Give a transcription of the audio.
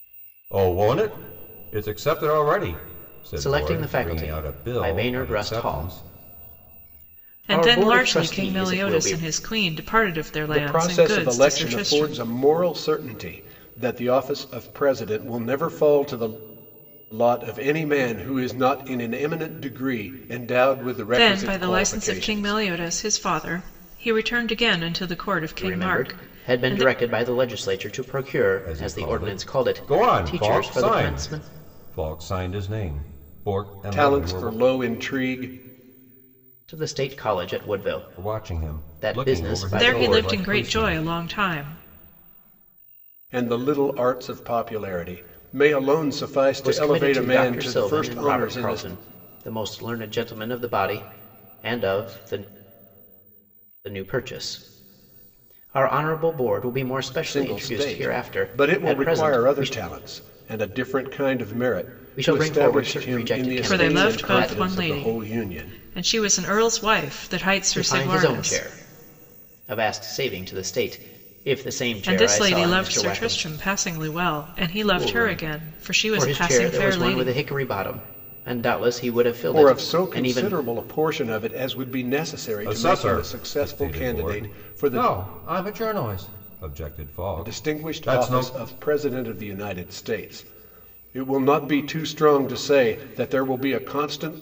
"Oh, won't it? It's accepted already," said Selecting Borg, the faculty out a bill by Maynard Rust Hall. And then largely King Meliodas and his queen departed of their lands and goods to Sir Tristram. The process of election affords a moral certainty that the office of president will never fall to the lot of any man who is not in an eminent degree endowed with the requisite qualifications. Then, by the license of King Meliodas, his father, he returned again unto the court of King Mark, had been directed by the legislature to procure, as the ordinance called it, teachers for the commencement. Falk signed his name. Talents for low intrigue. To the State College at Woodville. Watching him. That business. There he lived in great joy a long time. And the little arts of popularity may alone suffice to elevate a man to the first honors in Carlton, the most learned gentleman of the body, and of the new purchase. Our honorable board will be more specially introduced hereafter. But it will require other talents and a different kind of merit. We shall bring forward certain rejected candidates. For they loved both one lady, and she was an earl's wife that hight Sir Segwarides. His own chair, a vast saving to the state, if the same chair. And this lady loved Sir Tristram passingly well, and he loved her again, for she was a passing fair lady. There was one with a hickory bottom, and doubtless he would have filled it, or of so considerable a portion of it as would be necessary to make him a successful candidate for the... No, I'm a journalist, objected Falk. Distinguished office of President of the United States. It will not be too strong to say that there will be a constant